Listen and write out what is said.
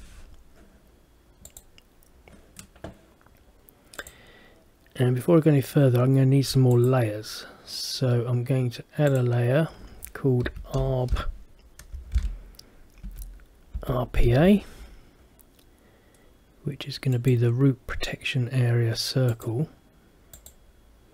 And before we go any further, I'm going to need some more layers. So I'm going to add a layer called RPA, which is going to be the root protection area circle.